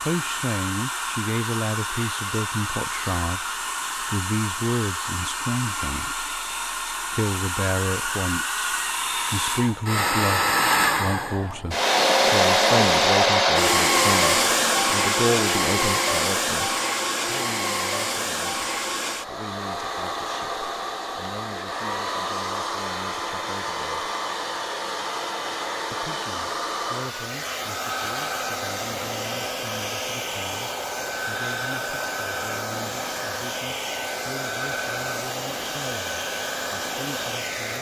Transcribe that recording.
So-saying, she gave the lad a piece of broken potsherd with these words inscribed on it: "Kill the bearer at once, and sprinkle his blood like water." There are friends waiting for you in the corner, and the door will be opened directly. We need to fight the ship, and then we refuse and then last we need to check over there. The pigeon, whereupon Mr. Ford, the guardian of the last came over to the corner and gave him a picture of the land of vision, where the great land will not fail, and springtime